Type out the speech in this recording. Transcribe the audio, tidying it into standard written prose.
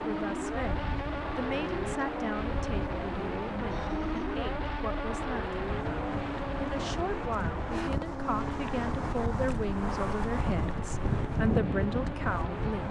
were thus fed, the maiden sat down at table with the old nymph and ate what was left. In a short while the hen and cock began to fold their wings over their heads, and the brindled cow blinked.